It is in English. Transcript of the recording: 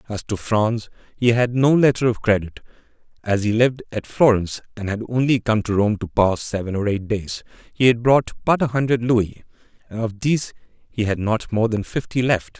As to Franz, he had no letter of credit, as he lived at Florence and had only come to Rome to pass 7 or 8 days. He had brought but 100 louis, and of these he had not more than 50 left.